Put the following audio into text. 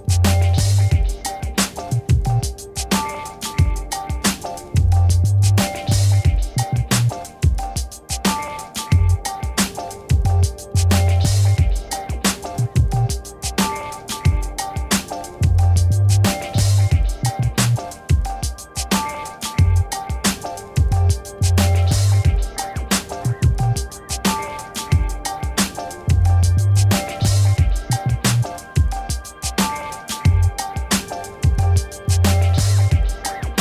(no speech)